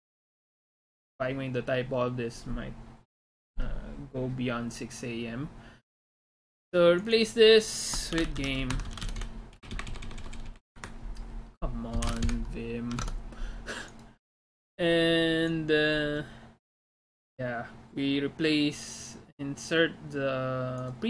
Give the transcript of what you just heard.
finding the type all this might go beyond 6 AM. So replace this with game. Come on, Vim. And yeah, we replace, insert the